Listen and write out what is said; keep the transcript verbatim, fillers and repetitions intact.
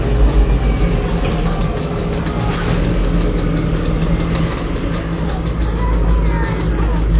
(no speech)